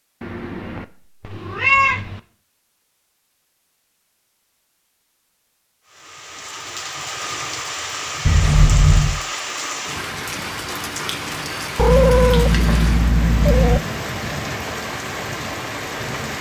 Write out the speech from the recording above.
(no speech)